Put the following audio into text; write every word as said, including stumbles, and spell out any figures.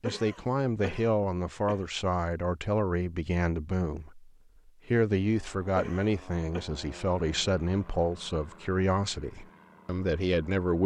As they climbed the hill on the farther side, artillery began to boom. Here the youth forgot many things as he felt a sudden impulse of curiosity that he had never